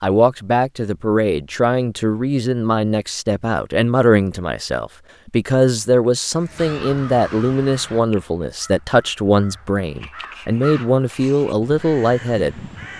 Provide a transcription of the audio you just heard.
I walked back to the parade, trying to reason my next step out, and muttering to myself, because there was something in that luminous wonderfulness that touched one's brain, and made one feel a little lightheaded.